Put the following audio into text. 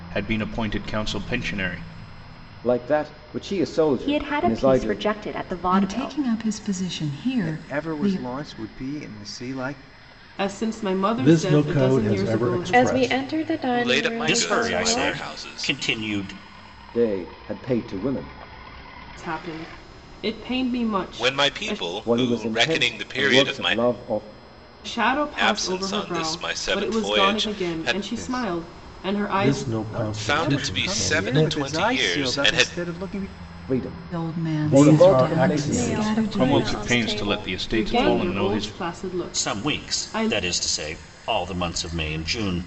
had been appointed council pensionary. Like that, which he is soldier. He had had a piece rejected at the vaudeville. And taking up his position here... If ever was launched would be in the sea like... As since my mother's death a dozen years ago... As we entered the dining room... Just hurry, I said. Continued. They had paid to women. It's happened. It pained me much. When my people, who, reckoning the period of my shadow passed over her brow, but it was gone again, and she smiled, and her eyes found it to be 27 years, and had freedom. The old man. Cromwell took pains to let the estates of Poland know his... Some weeks, that is to say, all the months of May and June.